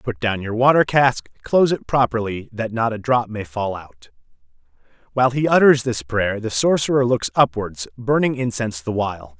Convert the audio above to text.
Put down your water cask, close it properly, that not a drop may fall out. While he utters this prayer, the sorcerer looks upwards, burning incense the while.